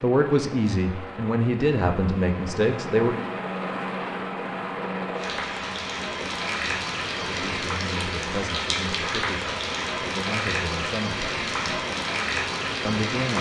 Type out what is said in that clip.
The work was easy, and when he did happen to make mistakes, they were... From beginning